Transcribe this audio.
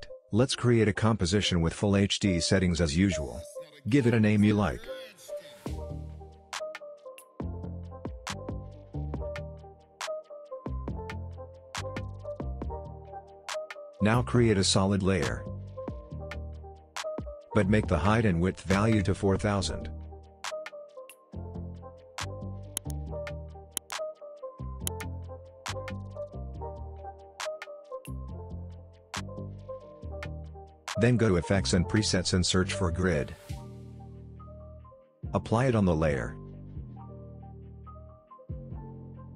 let's create a composition with full HD settings as usual. Give it a name you like. Now create a solid layer. But make the height and width value to 4000. Then go to Effects and Presets and search for Grid. Apply it on the layer.